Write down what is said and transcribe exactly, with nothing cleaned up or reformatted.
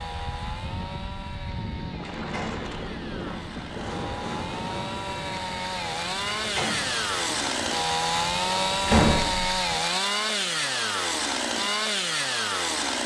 (no speech)